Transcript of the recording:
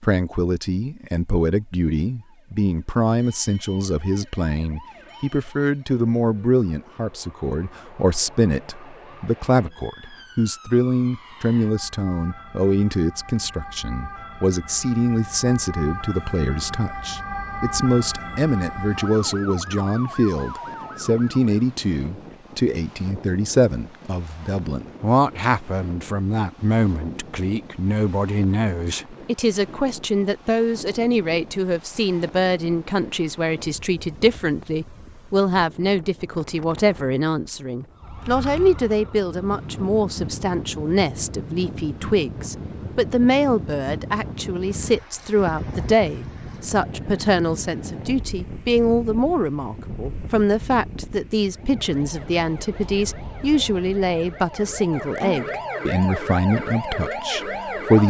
Tranquility and poetic beauty being prime essentials of his playing, he preferred to the more brilliant harpsichord or spinet the clavichord, whose thrilling, tremulous tone, owing to its construction, was exceedingly sensitive to the player's touch. Its most eminent virtuoso was John Field, 1782 to 1837, of Dublin. What happened from that moment, Cleek, nobody knows. It is a question that those, at any rate, who have seen the bird in countries where it is treated differently will have no difficulty whatever in answering. Not only do they build a much more substantial nest of leafy twigs, but the male bird actually sits throughout the day, such paternal sense of duty being all the more remarkable from the fact that these pigeons of the Antipodes usually lay but a single egg. And refinement of touch, for the